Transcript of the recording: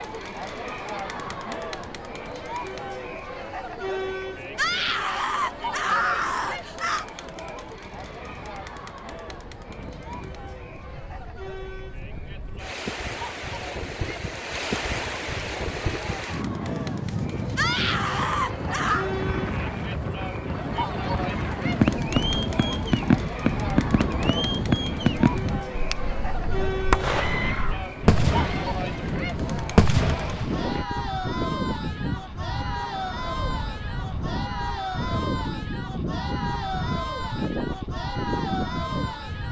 (no speech)